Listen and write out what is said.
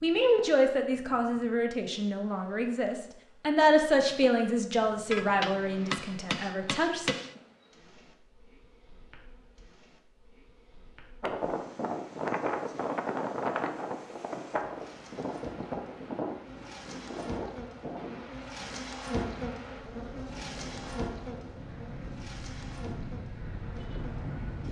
We may rejoice that these causes of irritation no longer exist, and that of such feelings as jealousy, rivalry, and discontent ever touch.